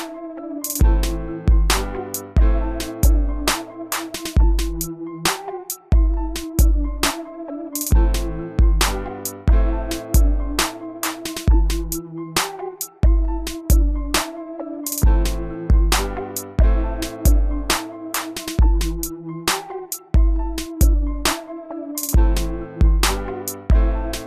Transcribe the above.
(no speech)